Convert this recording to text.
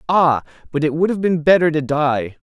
Ah, but it would have been better to die.